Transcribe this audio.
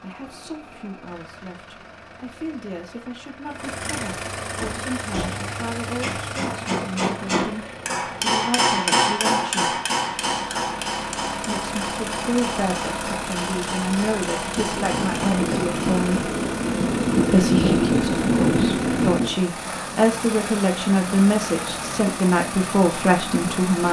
I have so few hours left. I feel, dear, as if I should not recover, but sometimes the Father always strikes me in my thinking, in the light direction. Makes me feel so bad that I can lose, and I know that it is like my enemy for me. Does he hate you, of course, thought she, as the recollection of the message sent the night before flashed into her mind.